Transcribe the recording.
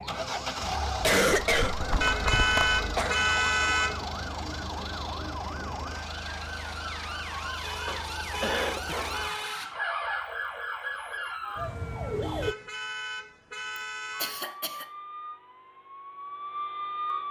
(no speech)